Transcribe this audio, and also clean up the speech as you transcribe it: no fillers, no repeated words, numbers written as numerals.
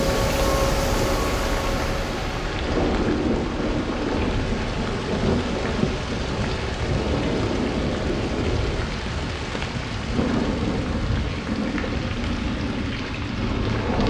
(no speech)